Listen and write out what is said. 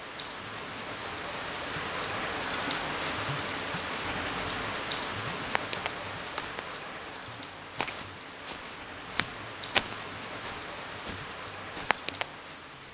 (no speech)